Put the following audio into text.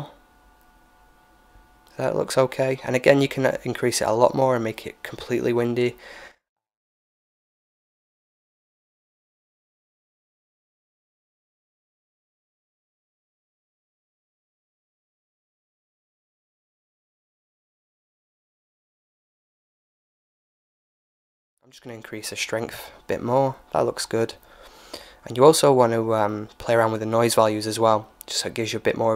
That looks okay, and again you can increase it a lot more and make it completely windy. I'm just going to increase the strength a bit more. That looks good. And you also want to play around with the noise values as well, just so it gives you a bit more